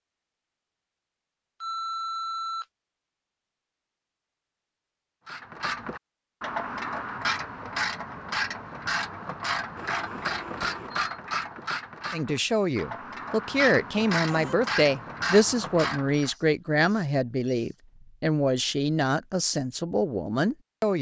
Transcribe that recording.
Thing to show you. Look here, it came on my birthday. This is what Marie's great-grandma had believed. And was she not a sensible woman?